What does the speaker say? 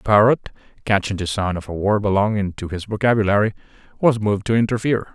Parrot, catching the sound of a word belonging to his vocabulary, was moved to interfere.